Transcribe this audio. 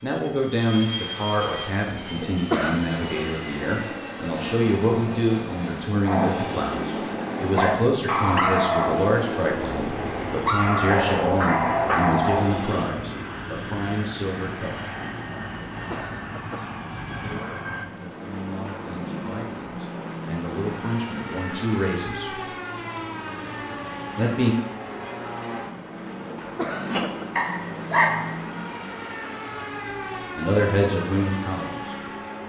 Now we'll go down into the car or cab and continue down Navigator of the Air, and I'll show you what we do when we're touring with the clouds. It was a closer contest with a large triplane, but Tom's airship won and was given the prize, a fine silver cup. Testing in monoplanes and biplanes, and the little Frenchman won 2 races. That being and other heads of women's colleges.